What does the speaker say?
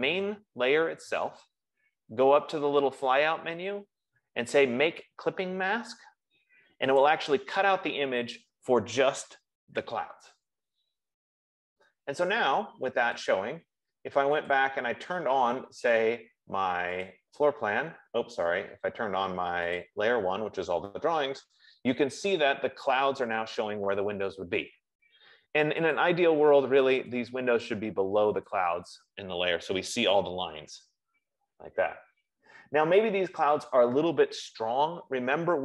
main layer itself, go up to the little flyout menu and say make clipping mask, and it will actually cut out the image for just the clouds. And so now with that showing, if I went back and I turned on, say, my floor plan, if I turned on my layer 1, which is all the drawings, you can see that the clouds are now showing where the windows would be. And in an ideal world, really, these windows should be below the clouds in the layer, so we see all the lines like that. Now, maybe these clouds are a little bit strong. Remember,